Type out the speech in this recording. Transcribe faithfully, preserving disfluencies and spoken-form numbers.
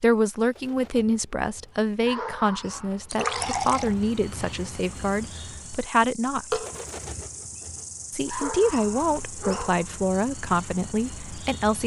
There was lurking within his breast a vague consciousness that his father needed such a safeguard, but had it not. "See, indeed I won't," replied Flora confidently, and Elsie